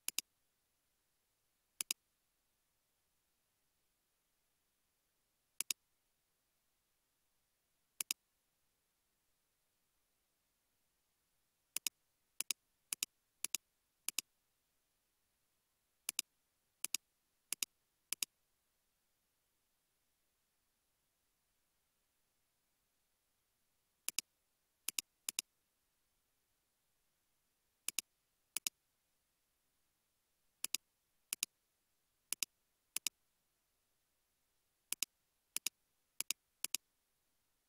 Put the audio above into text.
(no speech)